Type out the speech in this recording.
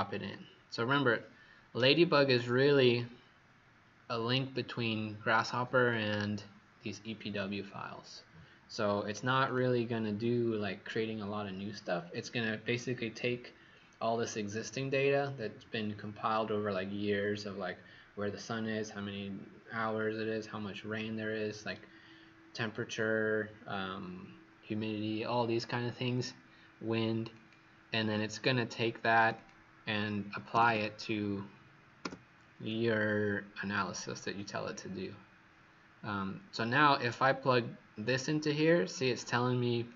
drop it in. So remember, Ladybug is really a link between Grasshopper and these EPW files. So it's not really going to do like creating a lot of new stuff. It's going to basically take all this existing data that's been compiled over like years of like where the sun is, how many hours it is, how much rain there is, like temperature, humidity, all these kind of things, wind, and then it's going to take that and apply it to your analysis that you tell it to do. So now if I plug this into here, see it's telling me